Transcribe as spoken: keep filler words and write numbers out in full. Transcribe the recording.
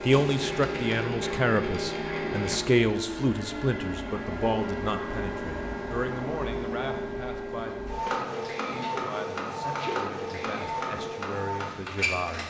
He only struck the animal's carapace, and the scales flew to splinters, but the ball did not penetrate. During the morning, the raft passed by the by the reception of the vast estuary of the Javaz.